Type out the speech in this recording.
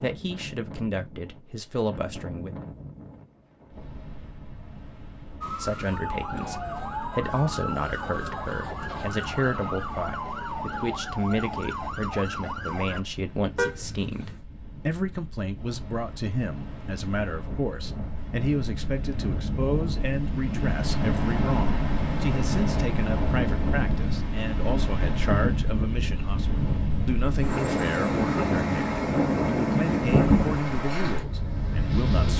that he should have conducted his filibustering with such undertakings had also not occurred to her as a charitable thought with which to mitigate her judgment of a man she had once esteemed. Every complaint was brought to him as a matter of course, and he was expected to expose and redress every wrong. She has since taken up private practice, and also had charge of a mission hospital. Do nothing unfair or underhand. He will play the game according to the rules, and will not